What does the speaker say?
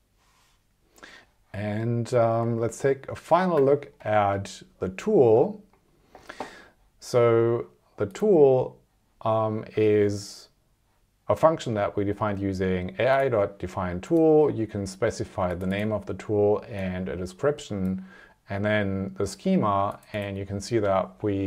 And let's take a final look at the tool. So the tool is a function that we defined using ai.defineTool. You can specify the name of the tool and a description, and then the schema, and you can see that we